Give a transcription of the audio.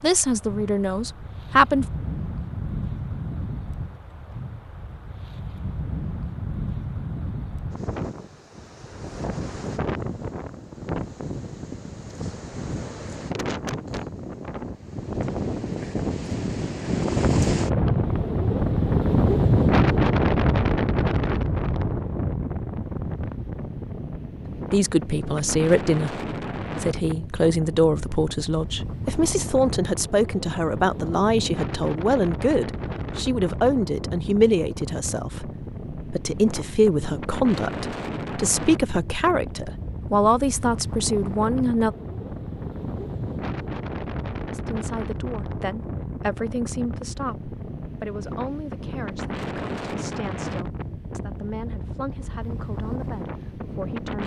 This, as the reader knows, happened "These good people I see are at dinner," said he, closing the door of the porter's lodge. If Mrs. Thornton had spoken to her about the lie she had told, well and good. She would have owned it and humiliated herself. But to interfere with her conduct, to speak of her character... While all these thoughts pursued one another inside the door, then everything seemed to stop. But it was only the carriage that had come to a standstill, that the man had flung his hat and coat on the bed before he turned